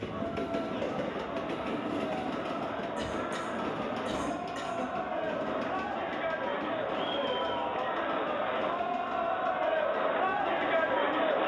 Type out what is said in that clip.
(no speech)